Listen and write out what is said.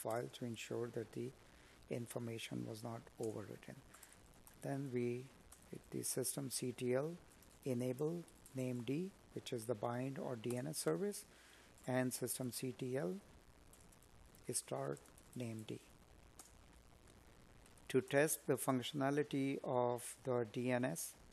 file to ensure that the information was not overwritten. Then we hit the systemctl enable named, which is the bind or DNS service, and systemctl start named. To test the functionality of the DNS,